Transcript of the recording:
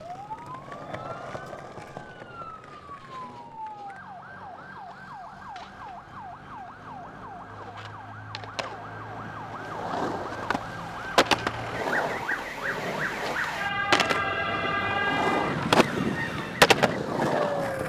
(no speech)